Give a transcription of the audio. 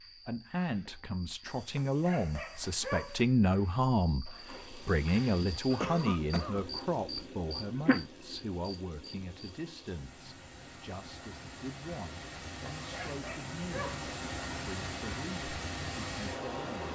An ant comes trotting along, suspecting no harm, bringing a little honey in her crop for her mates, who are working at a distance, just as the good wife, one stroke of news, brings the reaper to take away